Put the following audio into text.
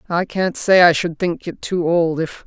I can't say I should think it too old if